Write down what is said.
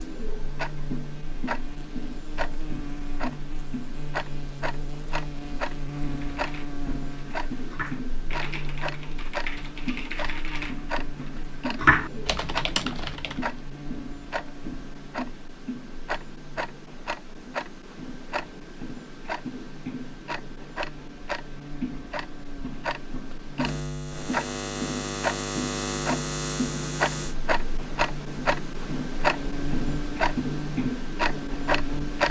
(no speech)